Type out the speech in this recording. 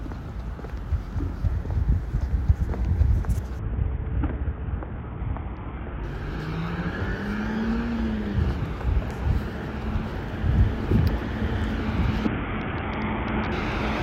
(no speech)